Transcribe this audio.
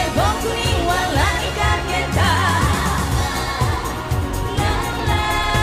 (no speech)